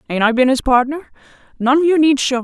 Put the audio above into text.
Ain't I been his partner? None of you need show.